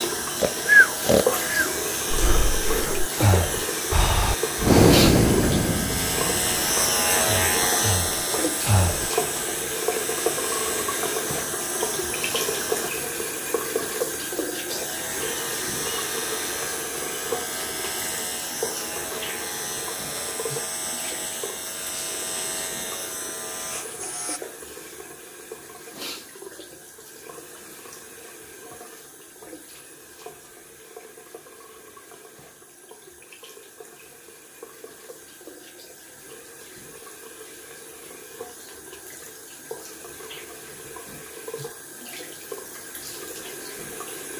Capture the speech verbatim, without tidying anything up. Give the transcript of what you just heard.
(no speech)